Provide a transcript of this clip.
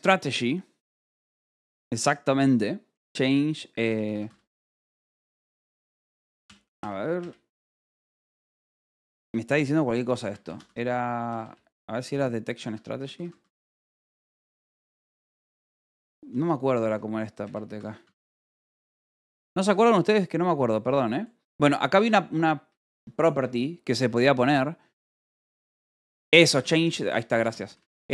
strategy. Exactamente. Change. A ver. Me está diciendo cualquier cosa esto. Era... A ver si era detection strategy. No me acuerdo ahora cómo era esta parte de acá. ¿No se acuerdan ustedes? Que no me acuerdo, perdón, Bueno, acá había una property que se podía poner. Eso, change. Ahí está, gracias.